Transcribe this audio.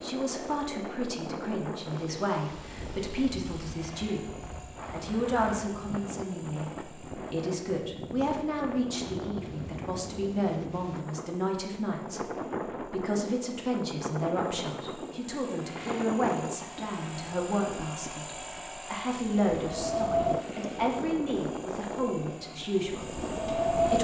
She was far too pretty to cringe in this way, but Peter thought it his due, and he would answer condescendingly, "It is good. We have now reached the evening that was to be known among them as the Night of Nights, because of its adventures and their upshot." He told them to clear away and sat down into her work-basket, a heavy load of stone, and every meal with a hole in it as usual.